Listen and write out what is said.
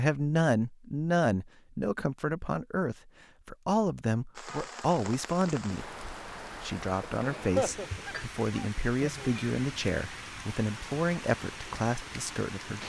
have none, no comfort upon earth, for all of them were always fond of me." She dropped on her face before the imperious figure in the chair with an imploring effort to clasp the skirt of her